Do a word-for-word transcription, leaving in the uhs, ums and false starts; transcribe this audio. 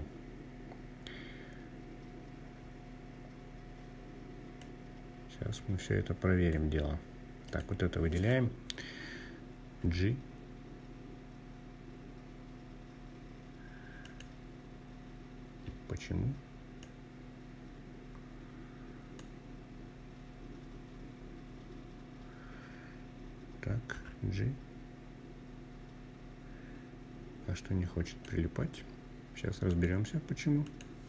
Сейчас мы все это проверим дело. Так, вот это выделяем. G. Почему? Так, G. А что не хочет прилипать? Сейчас разберемся, почему.